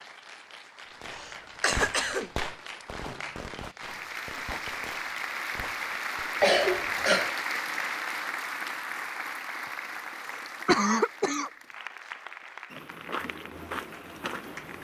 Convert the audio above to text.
(no speech)